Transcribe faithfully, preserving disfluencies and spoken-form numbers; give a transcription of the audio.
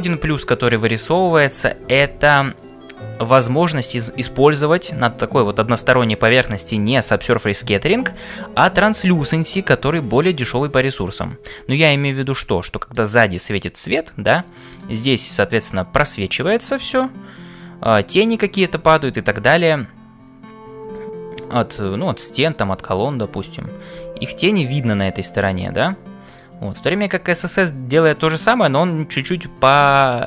Один плюс, который вырисовывается, это возможность использовать на такой вот односторонней поверхности не Subsurface Scattering, а Translucency, который более дешевый по ресурсам. Но я имею в виду что? Что когда сзади светит свет, да, здесь, соответственно, просвечивается все, тени какие-то падают и так далее. От, ну, от стен, там, от колонн, допустим. Их тени видно на этой стороне, да? Вот. В то время как эс эс эс делает то же самое, но он чуть-чуть по